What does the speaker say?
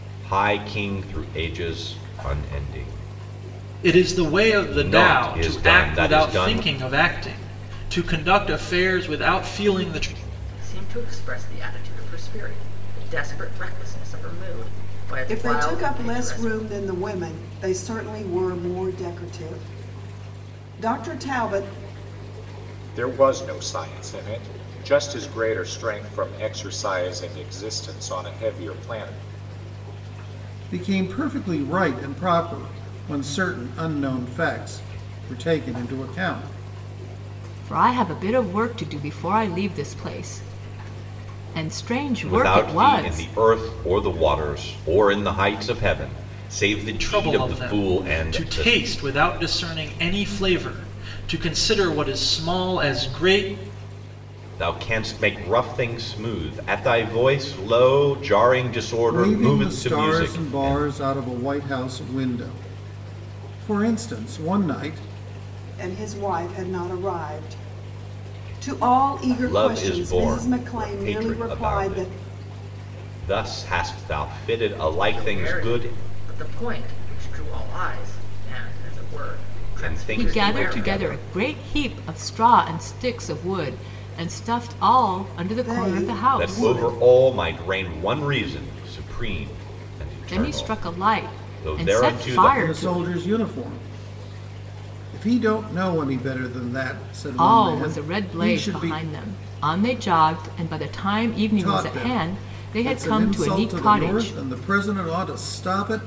High King through ages unending. It is the way of the Tao to act without thinking of acting, to conduct affairs without feeling the truth. Seemed to express the attitude of her spirit, the desperate recklessness of her mood. If they took up less room than the women, they certainly were more decorative. Dr. Talbot. There was no science in it, just as greater strength from exercising existence on a heavier planet. Became perfectly right and proper when certain unknown facts were taken into account. For I have a bit of work to do before I leave this place. And strange work it was. Without in the earth or the waters or in the heights of heaven, save the trouble of the fool and to taste without discerning any flavor, to consider what is small as great. Thou canst make rough things smooth. At thy voice, low, jarring disorder moveth to music. Leaving the stars and bars out of a White House window. For instance, one night, and his wife had not arrived. To all eager questions, Mrs. McLean merely replied that thus hast thou fitted alike things good. But the point which drew all eyes, and, as it were, we gathered together a great heap of straw and sticks of wood, and stuffed all under the corner of the house. That over all might reign one reason, supreme and eternal. Then he struck a light, and set fire to a soldier's uniform. If he don't know any better than that, said one man, was a red blaze behind them. On they jogged, and by the time evening was at hand, they had come to a neat cottage. And the president ought to stop it